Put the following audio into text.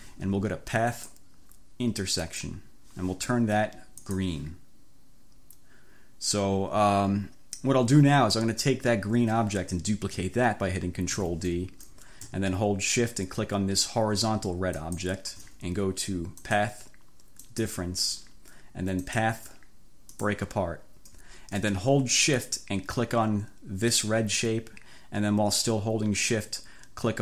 and we'll go to path intersection, and we'll turn that green. So what I'll do now is I'm going to take that green object and duplicate that by hitting Control D, and then hold Shift and click on this horizontal red object and go to Path Difference and then Path Break Apart, and then hold Shift and click on this red shape, and then while still holding Shift, click